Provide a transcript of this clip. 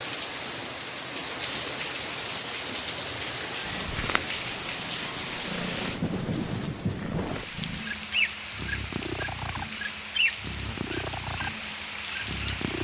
(no speech)